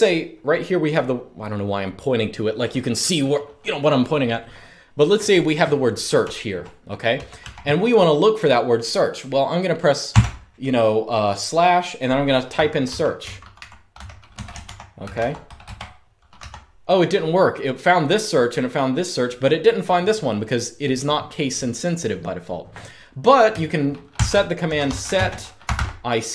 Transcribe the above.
say right here we have the, I don't know why I'm pointing to it, like you can see what I'm pointing at. But let's say we have the word search here, okay? And we want to look for that word search. Well, I'm going to press, slash, and then I'm going to type in search. Okay? Oh, it didn't work. It found this search and it found this search, but it didn't find this one because it is not case insensitive by default. But you can set the command set IC